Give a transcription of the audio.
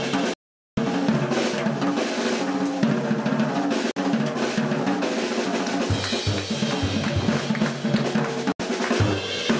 (no speech)